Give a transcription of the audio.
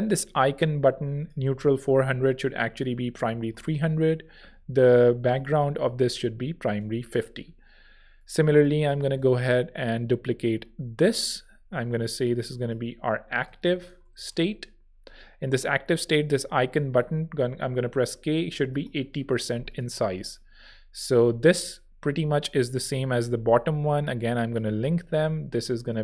This icon button neutral 400 should actually be primary 300. The background of this should be primary 50. Similarly, I'm going to go ahead and duplicate this. I'm going to say this is going to be our active state. In this active state, this icon button, I'm going to press K, should be 80% in size. So this pretty much is the same as the bottom one. Again, I'm going to link them. This is going to